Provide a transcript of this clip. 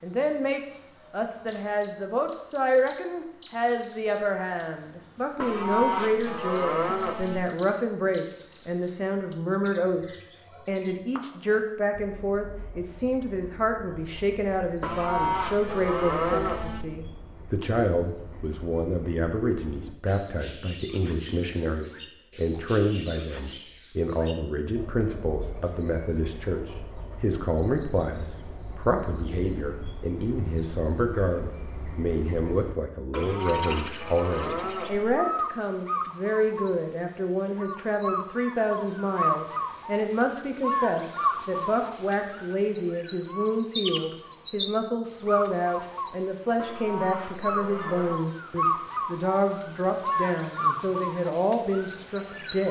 And then, mates, us that has the boats, I reckon, has the upper hand." Buck knew no greater joy than that rough embrace and the sound of murmured oaths, and at each jerk back and forth it seemed that his heart would be shaken out of his body, so great was its ecstasy. The child was one of the aborigines baptized by the English missionaries and trained by them in all the rigid principles of the Methodist Church. His calm replies, proper behavior, and even his somber garb made him look like a little reverend already. A rest comes very good after one has traveled 3,000 miles, and it must be confessed that Buck waxed lazy as his wounds healed, his muscles swelled out, and the flesh came back to cover his bones. The dogs dropped down as though they had all been struck dead.